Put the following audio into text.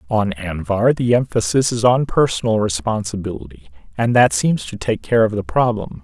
On Anvar, the emphasis is on personal responsibility, and that seems to take care of the problem.